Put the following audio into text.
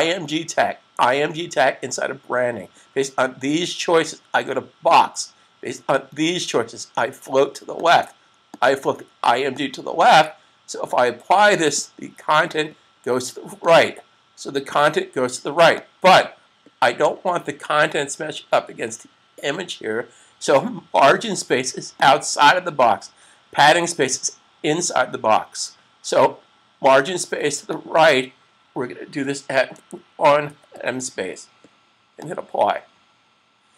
IMG Tech. IMG Tech inside of branding. Based on these choices, I go to box. Based on these choices, I float to the left. I float the IMG to the left. So if I apply this, the content goes to the right. So the content goes to the right. But I don't want the contents meshed up against the image here. So margin space is outside of the box. Padding space is inside the box. So margin space to the right, we're going to do this at 1 em space. And hit apply.